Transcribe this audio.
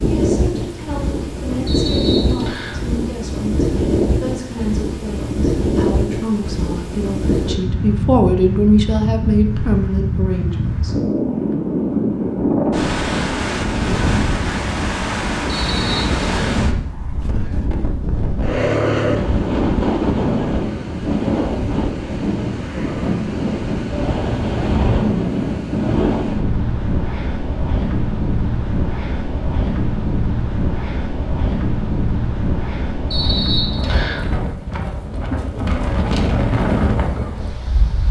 To be forwarded when we shall have made permanent arrangements.